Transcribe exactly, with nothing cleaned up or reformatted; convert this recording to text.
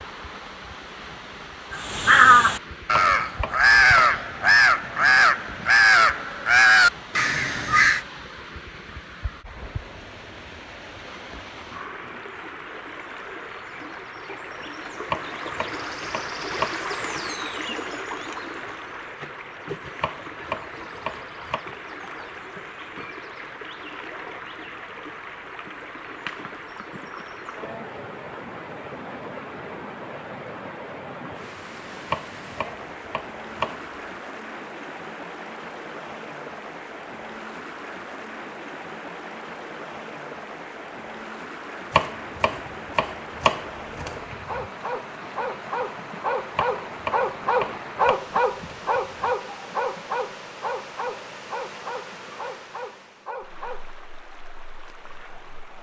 (no speech)